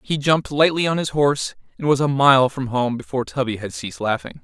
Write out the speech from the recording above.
He jumped lightly on his horse and was a mile from home before Tubby had ceased laughing.